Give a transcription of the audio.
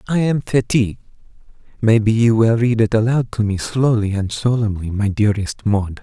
I am fatigued. Maybe you will read it aloud to me slowly and solemnly, my dearest Maud.